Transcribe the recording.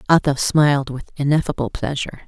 Ata smiled with ineffable pleasure.